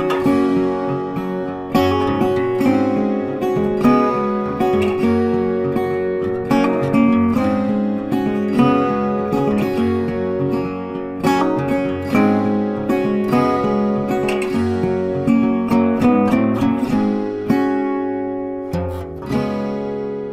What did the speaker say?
(no speech)